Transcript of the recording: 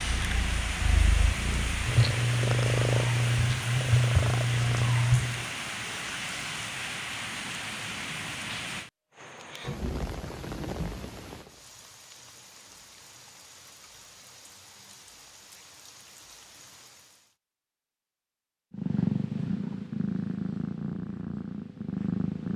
(no speech)